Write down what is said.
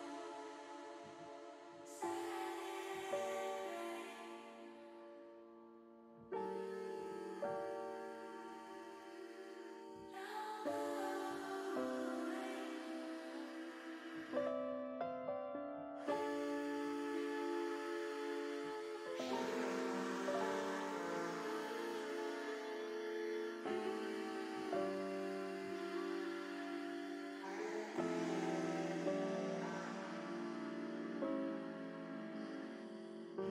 (no speech)